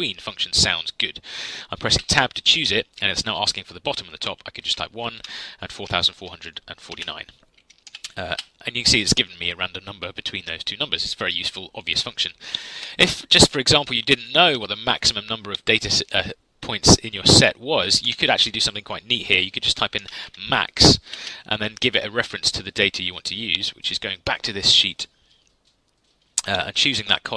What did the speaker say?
between function sounds good. I'm pressing tab to choose it, and it's now asking for the bottom and the top. I could just type 1 and 4,449. And you can see it's given me a random number between those two numbers. It's a very useful, obvious function. If, just for example, you didn't know what the maximum number of data points in your set was, you could actually do something quite neat here. You could just type in max and then give it a reference to the data you want to use, which is going back to this sheet and choosing that column